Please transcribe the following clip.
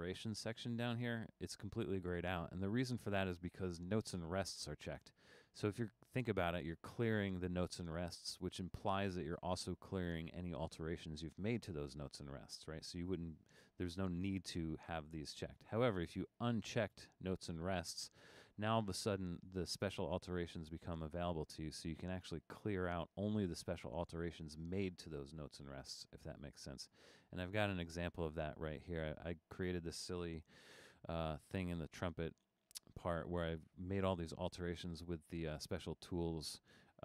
operations section down here, it's completely grayed out. And the reason for that is because notes and rests are checked. So if you think about it, you're clearing the notes and rests, which implies that you're also clearing any alterations you've made to those notes and rests, right? So you wouldn't, there's no need to have these checked. However, if you unchecked notes and rests, now all of a sudden the special alterations become available to you, so you can actually clear out only the special alterations made to those notes and rests, if that makes sense. And I've got an example of that right here. I created this silly thing in the trumpet part where I've made all these alterations with the special tools